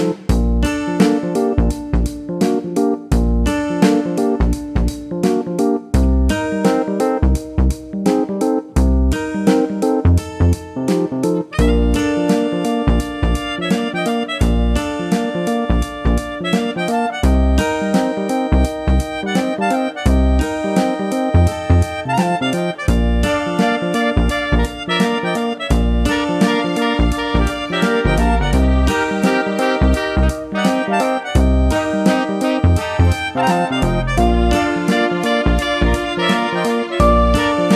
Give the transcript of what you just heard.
(no speech)